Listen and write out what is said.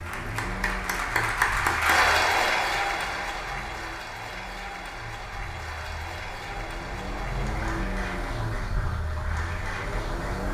(no speech)